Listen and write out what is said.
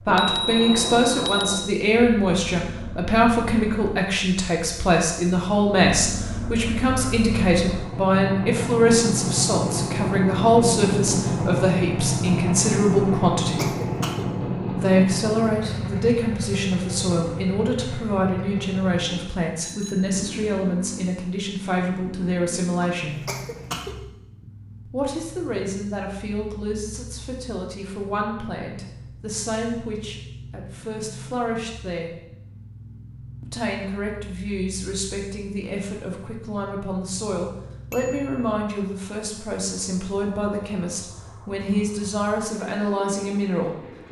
But being exposed at once to the air and moisture, a powerful chemical action takes place in the whole mass, which becomes indicated by an efflorescence of salts covering the whole surface of the heaps in considerable quantity. They accelerate the decomposition of the soil in order to provide a new generation of plants with the necessary elements in a condition favourable to their assimilation. What is the reason that a field loses its fertility for one plant, the same which at first flourished there? Obtain correct views respecting the effort of quicklime upon the soil, let me remind you of the first process employed by the chemist when he is desirous of analysing a mineral,